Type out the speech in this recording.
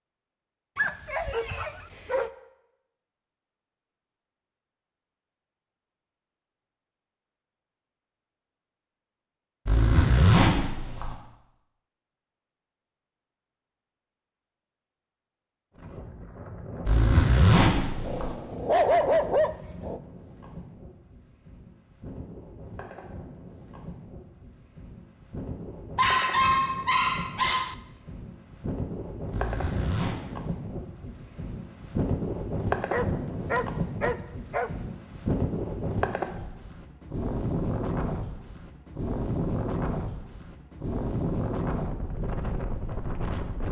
(no speech)